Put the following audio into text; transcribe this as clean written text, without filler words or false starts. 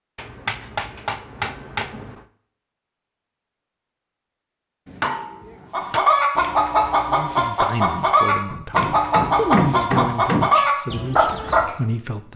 Lots of diamonds floating on top. A little on his growing perch, said the rooster, when he felt